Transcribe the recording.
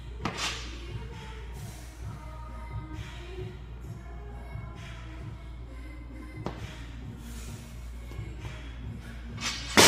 (no speech)